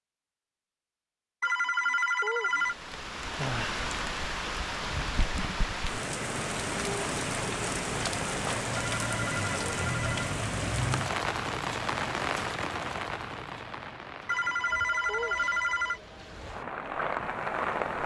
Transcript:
(no speech)